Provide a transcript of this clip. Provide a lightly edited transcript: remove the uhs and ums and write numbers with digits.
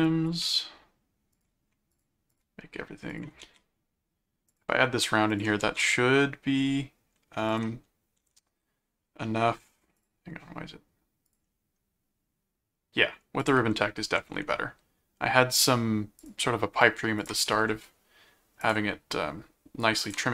Make everything. If I add this round in here, that should be enough. Hang on, why is it? Yeah, with the ribbon tech is definitely better. I had some sort of a pipe dream at the start of having it nicely trimmed